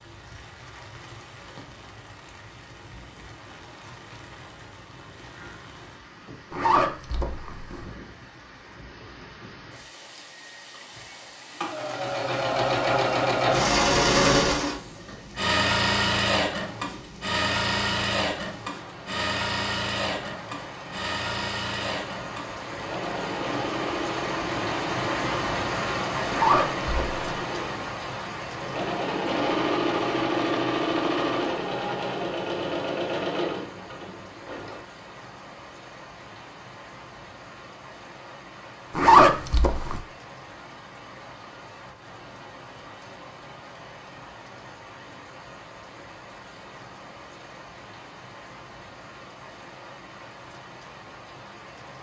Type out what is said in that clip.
(no speech)